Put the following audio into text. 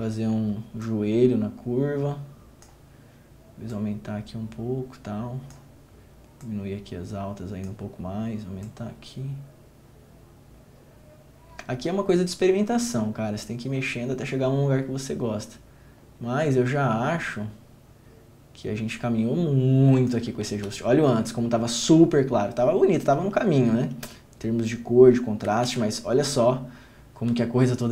Fazer um joelho na curva. Depois aumentar aqui um pouco, tal. Diminuir aqui as altas ainda um pouco mais, aumentar aqui. Aqui é uma coisa de experimentação, cara. Você tem que ir mexendo até chegar num lugar que você gosta. Mas eu já acho que a gente caminhou muito aqui com esse ajuste. Olha o antes, como tava super claro. Tava bonito, tava no caminho, né? Em termos de cor, de contraste, mas olha só como que a coisa toda